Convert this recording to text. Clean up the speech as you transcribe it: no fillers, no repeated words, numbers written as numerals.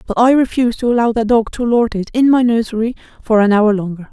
but I refused to allow that dog to lord it in my nursery for an hour longer.